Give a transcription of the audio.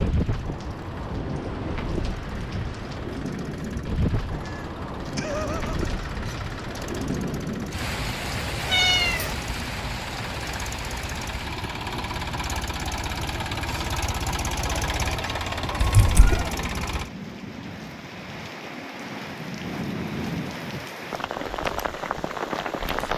(no speech)